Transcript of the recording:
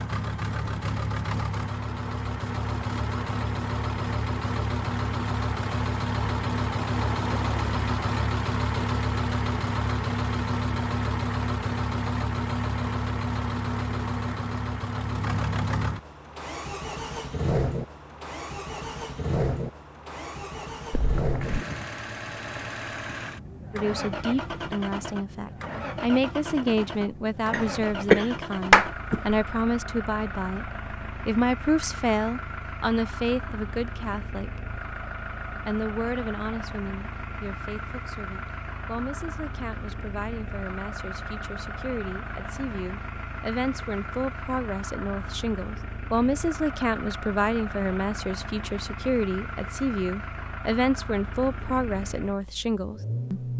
Produce a deep and lasting effect. I make this engagement without reserves of any kind, and I promise to abide by it. If my proofs fail, on the faith of a good Catholic and the word of an honest woman, your faithful servant. While Mrs. Lecount was providing for her master's future security at Seaview, events were in full progress at North Shingles.